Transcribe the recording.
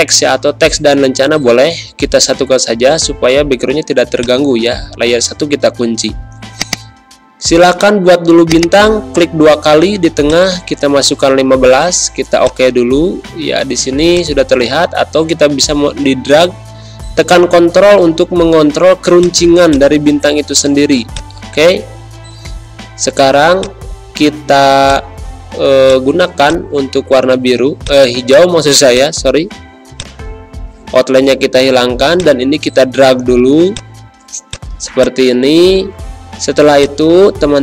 teks ya, atau teks dan lencana boleh kita satukan saja supaya backgroundnya tidak terganggu ya. Layer 1 kita kunci. Silakan buat dulu bintang, klik 2 kali di tengah, kita masukkan 15, kita oke dulu ya. Di sini sudah terlihat, atau kita bisa di drag, tekan kontrol untuk mengontrol keruncingan dari bintang itu sendiri. Oke. Sekarang kita gunakan untuk warna biru, hijau maksud saya, sorry. Outline-nya kita hilangkan dan ini kita drag dulu seperti ini. Setelah itu teman